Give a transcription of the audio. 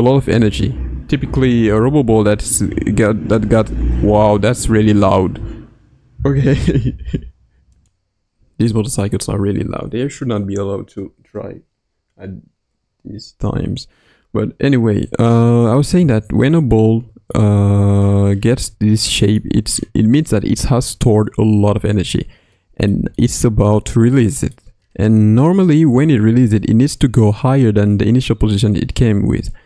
a lot of energy. Typically a Robo Ball that got wow, that's really loud. Okay. These motorcycles are really loud. They should not be allowed to drive at these times. But anyway, I was saying that when a ball gets this shape, it means that it has stored a lot of energy and it's about to release it. And normally when it releases it, it needs to go higher than the initial position it came with.